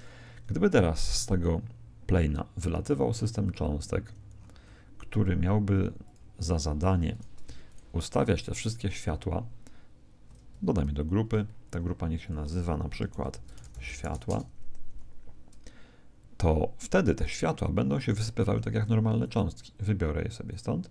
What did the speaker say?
Gdyby teraz z tego plane'a wylatywał system cząstek, który miałby za zadanie ustawiać te wszystkie światła, dodajmy do grupy, ta grupa niech się nazywa na przykład światła, to wtedy te światła będą się wysypywały tak jak normalne cząstki. Wybiorę je sobie stąd